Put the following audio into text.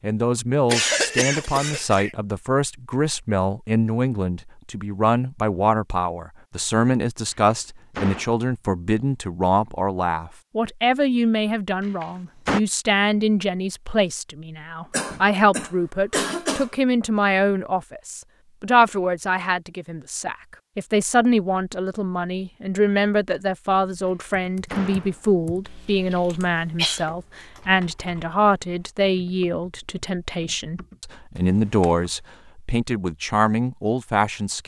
and those mills stand upon the site of the first grist mill in New England to be run by water power. The sermon is discussed, and the children forbidden to romp or laugh. Whatever you may have done wrong, you stand in Jenny's place to me now. I helped Rupert, took him into my own office, but afterwards I had to give him the sack. If they suddenly want a little money and remember that their father's old friend can be befooled, being an old man himself, and tender-hearted, they yield to temptation. And in the doors, painted with charming, old-fashioned